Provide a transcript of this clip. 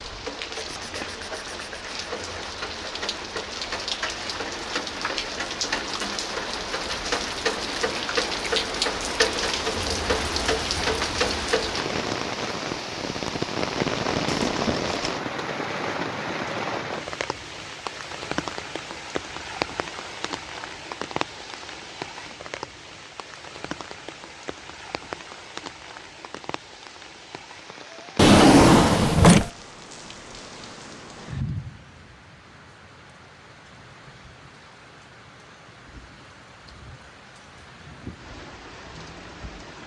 (no speech)